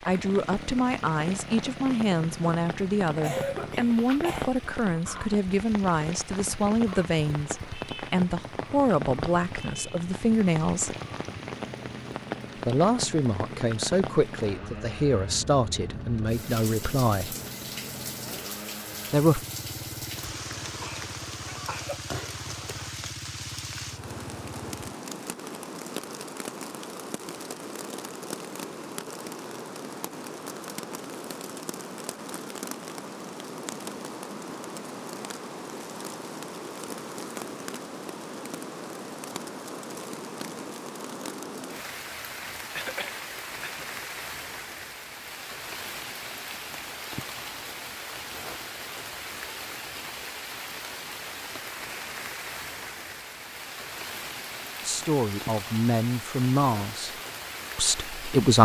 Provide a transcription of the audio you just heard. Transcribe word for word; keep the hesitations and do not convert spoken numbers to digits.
I drew up to my eyes each of my hands one after the other, and wondered what occurrence could have given rise to the swelling of the veins and the horrible blackness of the fingernails. The last remark came so quickly that the hearer started and made no reply. There were story of men from Mars. Psst, it was